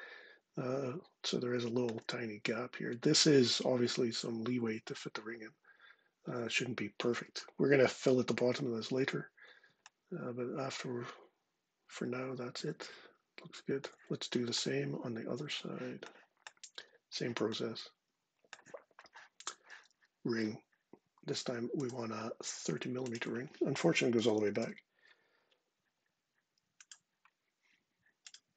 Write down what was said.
So there is a little tiny gap here. This is obviously some leeway to fit the ring in. Shouldn't be perfect. We're going to fill at the bottom of this later, but for now, that's it. Looks good. Let's do the same on the other side. Same process. Ring. This time we want a 30mm ring. Unfortunately, it goes all the way back.